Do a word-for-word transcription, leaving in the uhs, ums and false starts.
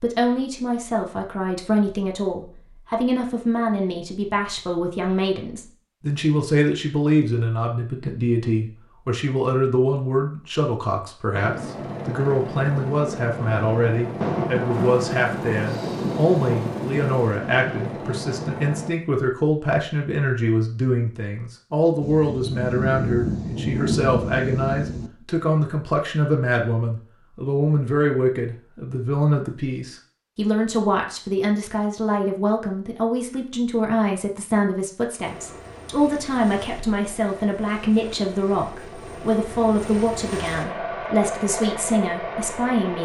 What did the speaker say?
But only to myself I cried for anything at all, having enough of man in me to be bashful with young maidens. Then she will say that she believes in an omnipotent deity, or she will utter the one word, shuttlecocks, perhaps. The girl plainly was half mad already. Edward was half dead. Only Leonora, active, persistent instinct with her cold passion of energy, was doing things. All the world was mad around her, and she herself, agonized, took on the complexion of a madwoman, of a woman very wicked, of the villain of the piece. He learned to watch for the undisguised light of welcome that always leaped into her eyes at the sound of his footsteps. All the time I kept myself in a black niche of the rock, where the fall of the water began, lest the sweet singer, espying me,